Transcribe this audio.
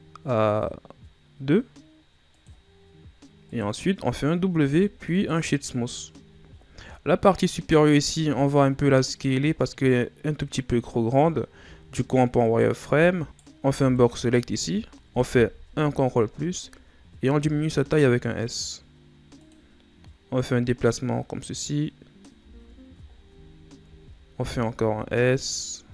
à 2. Et ensuite, on fait un W, puis un Shade Smooth. La partie supérieure ici, on va un peu la scaler parce qu'elle est un tout petit peu trop grande. Du coup, on peut en wireframe. On fait un box select ici. On fait un CTRL+. Et on diminue sa taille avec un S. On fait un déplacement comme ceci. On fait encore un S.